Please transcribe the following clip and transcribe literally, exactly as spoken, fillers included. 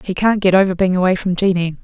He can't get over being away from Jeannie.